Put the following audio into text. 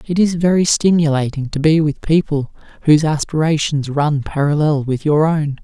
It is very stimulating to be with people whose aspirations run parallel with your own.